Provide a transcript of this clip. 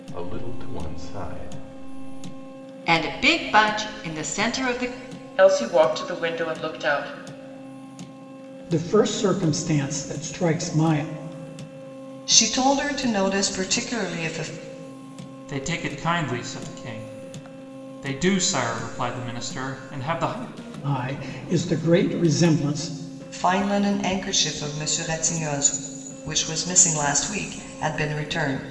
a little to one side. And a big bunch in the center of the... Elsie walked to the window and looked out. The first circumstance that strikes my... She told her to notice particularly if They take it kindly, said the king. They do, sire, replied the minister, and have the... is the great resemblance. Fine linen handkerchief of Monsieur Ratignolle's, which was missing last week, had been returned.